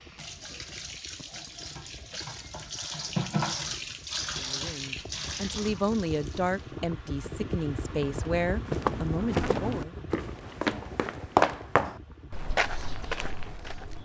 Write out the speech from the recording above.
And to leave only a dark, empty, sickening space where, a moment before,